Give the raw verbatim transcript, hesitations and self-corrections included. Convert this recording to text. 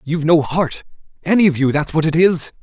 You've no heart. Any of you, that's what it is.